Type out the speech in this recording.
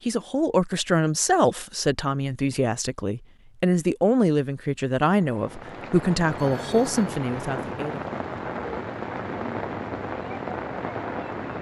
"He's a whole orchestra in himself," said Tommy enthusiastically, "and is the only living creature that I know of who can tackle a whole symphony without the aid of